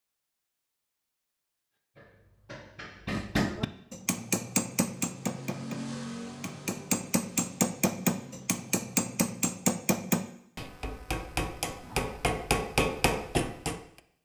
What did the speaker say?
(no speech)